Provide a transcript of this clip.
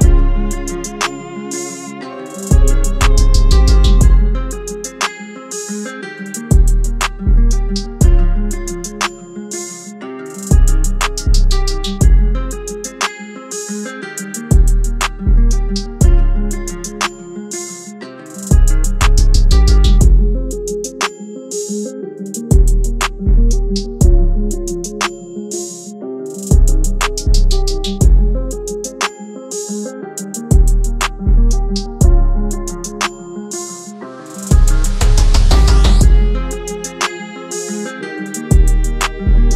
(no speech)